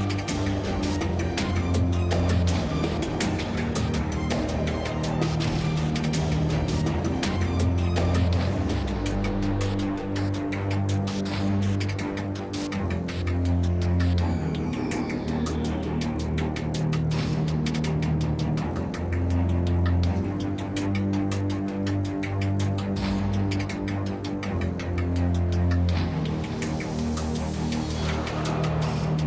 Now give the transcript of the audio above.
(no speech)